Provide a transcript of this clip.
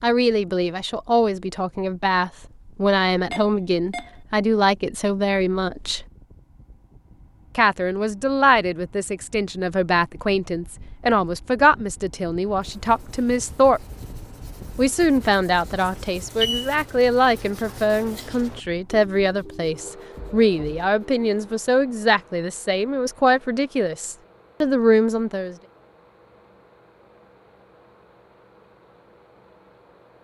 I really believe I shall always be talking of Bath when I am at home again. I do like it so very much." Catherine was delighted with this extension of her Bath acquaintance, and almost forgot Mr. Tilney while she talked to Miss Thorpe. We soon found out that our tastes were exactly alike in preferring the country to every other place. Really, our opinions were so exactly the same, it was quite ridiculous. To the rooms on Thursday.